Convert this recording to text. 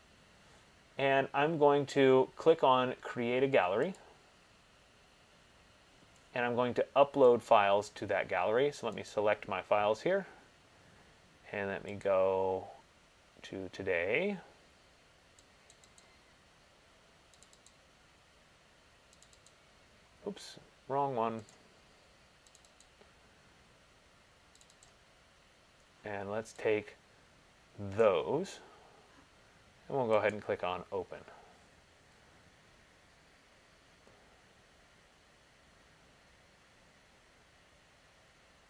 And I'm going to click on Create a Gallery. And I'm going to upload files to that gallery. So let me select my files here. And let me go to today. Oops, wrong one. And let's take those. And we'll go ahead and click on Open.